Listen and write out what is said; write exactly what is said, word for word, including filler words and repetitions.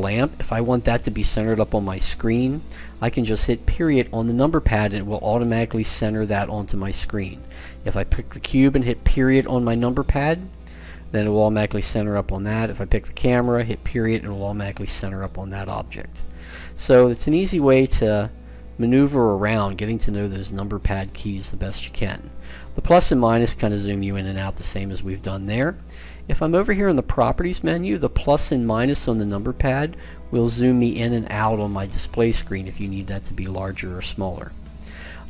lamp, if I want that to be centered up on my screen, I can just hit period on the number pad and it will automatically center that onto my screen. If I pick the cube and hit period on my number pad, then it will automatically center up on that. If I pick the camera, hit period, it will automatically center up on that object. So it's an easy way to maneuver around getting to know those number pad keys the best you can. The plus and minus kind of zoom you in and out the same as we've done there. If I'm over here in the properties menu, the plus and minus on the number pad will zoom me in and out on my display screen if you need that to be larger or smaller.